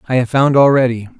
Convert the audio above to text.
I have found already.